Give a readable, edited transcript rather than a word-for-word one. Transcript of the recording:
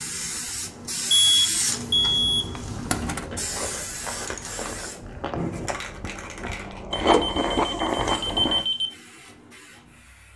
(no speech)